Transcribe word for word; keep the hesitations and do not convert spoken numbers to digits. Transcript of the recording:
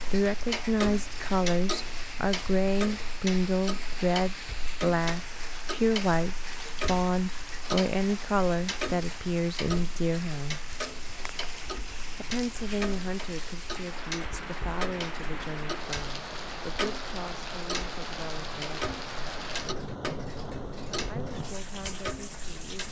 The recognized colors are gray, brindle, red, black, pure white, fawn, or any color that appears in a deerhound. A Pennsylvania hunter contributes the following to the journal form: a good cross-breeding as well as rare cases. A Irish Wolfhound doesn't see